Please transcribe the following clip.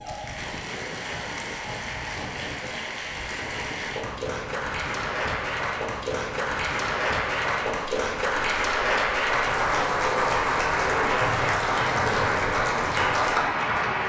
(no speech)